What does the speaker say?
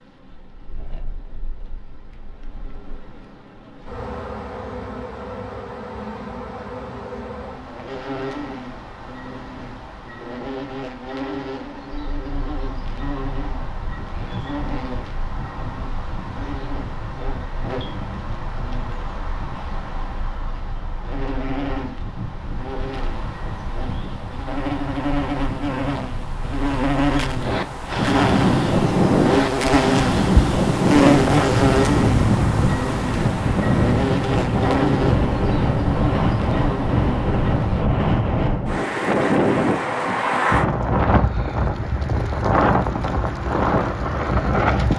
(no speech)